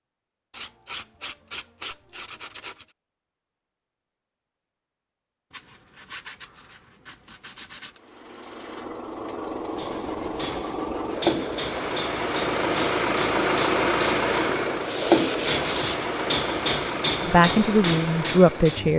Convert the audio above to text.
back into the room and drew up their chairs.